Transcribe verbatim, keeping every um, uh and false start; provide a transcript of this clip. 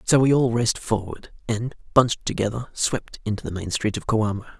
So we all raced forward, and, bunched together, swept into the main street of Kawama.